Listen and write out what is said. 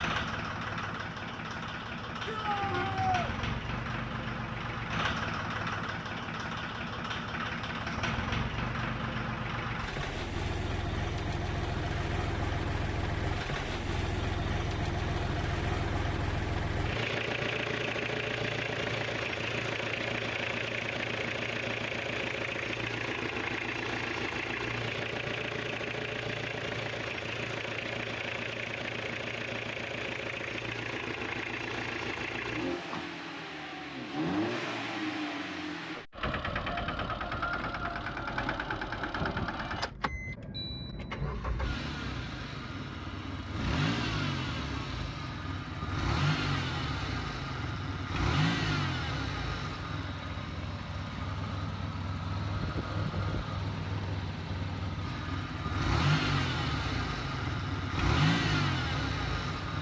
(no speech)